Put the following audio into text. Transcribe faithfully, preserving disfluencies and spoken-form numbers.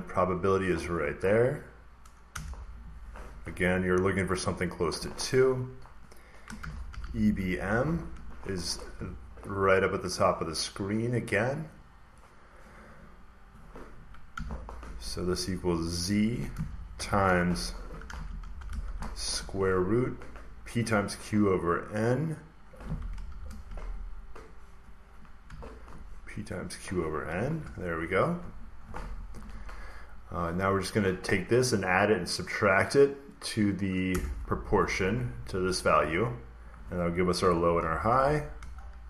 Probability is right there. Again, you're looking for something close to two. E B M is right up at the top of the screen again. So this equals Z times square root P times Q over N. P times Q over N. There we go. Uh, now we're just going to take this and add it and subtract it to the proportion to this value. And that'll give us our low and our high.